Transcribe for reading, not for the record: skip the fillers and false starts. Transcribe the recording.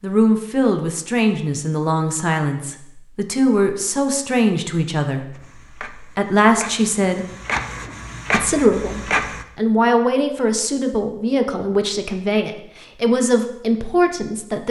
The room filled with strangeness in the long silence. The two were so strange to each other. At last she said, "Considerable." And while waiting for a suitable vehicle in which to convey it, it was of importance that